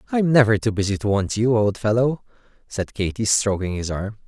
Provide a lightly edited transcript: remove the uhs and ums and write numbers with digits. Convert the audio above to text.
"I'm never too busy to want you, old fellow," said Katy, stroking his arm.